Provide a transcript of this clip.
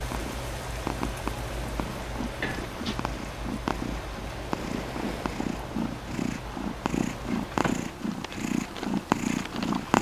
(no speech)